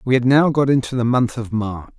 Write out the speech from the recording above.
We had now got into the month of March.